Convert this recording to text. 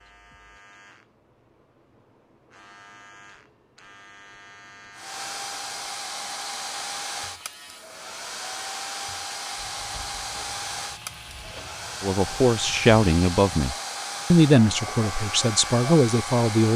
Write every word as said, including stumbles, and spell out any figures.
Of a horse shouting above me. "Only then, Mister Quarterpage," said Spargo as they followed the old